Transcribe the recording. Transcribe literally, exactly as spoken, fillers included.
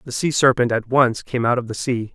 The sea serpent at once came out of the sea,